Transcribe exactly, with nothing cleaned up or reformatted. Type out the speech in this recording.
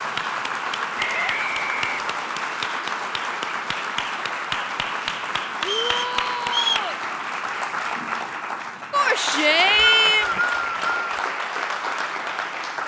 For shame!